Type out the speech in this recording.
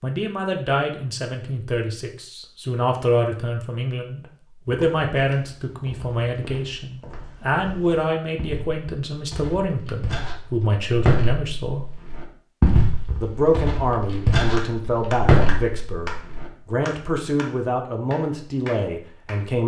My dear mother died in 1736. Soon after I returned from England, whither my parents took me for my education, and where I made the acquaintance of Mr. Warrington, whom my children never saw. The broken army of Pemberton fell back on Vicksburg. Grant pursued without a moment's delay and came